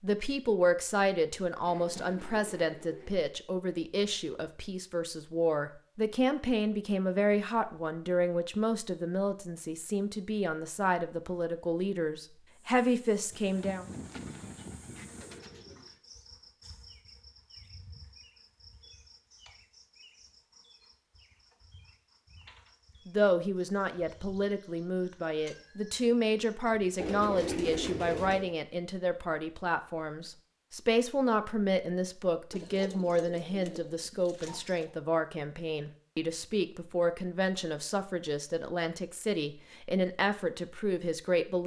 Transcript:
The people were excited to an almost unprecedented pitch over the issue of peace versus war. The campaign became a very hot one, during which most of the militancy seemed to be on the side of the political leaders. Heavy fists came down. Though he was not yet politically moved by it, the two major parties acknowledged the issue by writing it into their party platforms. Space will not permit in this book to give more than a hint of the scope and strength of our campaign. To speak before a convention of suffragists at Atlantic City in an effort to prove his great belief